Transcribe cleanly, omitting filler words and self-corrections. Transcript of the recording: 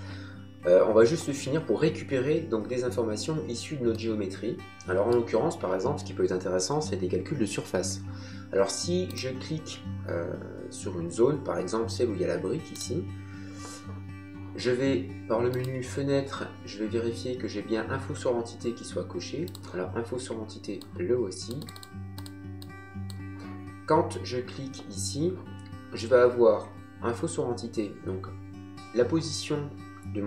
On va juste finir pour récupérer donc des informations issues de notre géométrie. Alors en l'occurrence, par exemple, ce qui peut être intéressant, c'est des calculs de surface. Alors si je clique sur une zone, par exemple celle où il y a la brique ici, je vais, par le menu fenêtre, je vais vérifier que j'ai bien info sur entité qui soit coché. Alors info sur entité, le voici. Quand je clique ici, je vais avoir info sur entité, donc la position